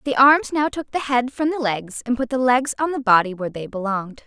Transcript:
The arms now took the head from the legs and put the legs on the body where they belonged.